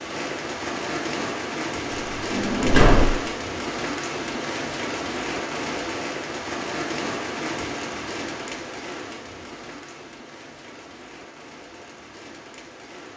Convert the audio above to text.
(no speech)